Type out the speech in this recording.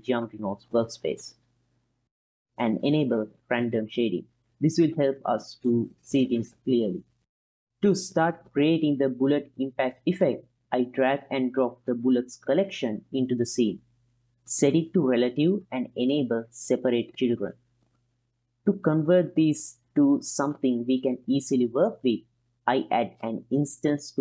Geometry workspace and enable random shading. This will help us to see things clearly. To start creating the bullet impact effect, I drag and drop the bullets collection into the scene. Set it to relative and enable separate children. To convert these to something we can easily work with, I add an instance to